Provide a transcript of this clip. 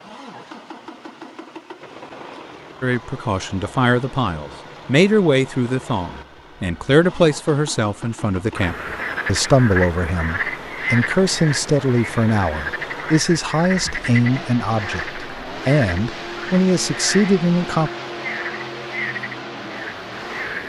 Precaution to fire the piles, made her way through the thaw, and cleared a place for herself in front of the captain. To stumble over him and curse him steadily for an hour is his highest aim and object, and when he has succeeded in accomplishing